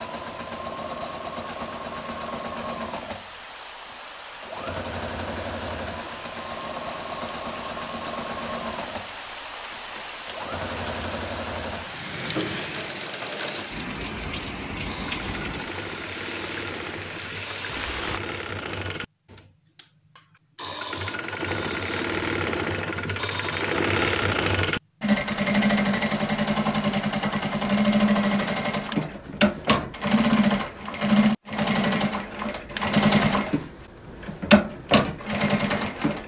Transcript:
(no speech)